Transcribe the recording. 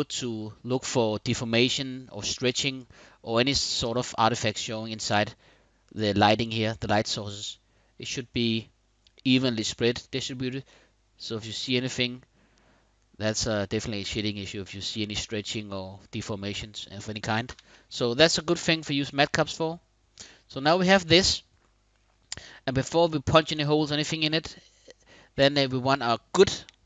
to look for deformation or stretching or any sort of artifacts showing inside the lighting here, the light sources. It should be evenly spread, distributed. So if you see anything, that's definitely a shading issue if you see any stretching or deformations of any kind. So that's a good thing for use matte caps for. So now we have this. And before we punch any holes, anything in it, then we want our good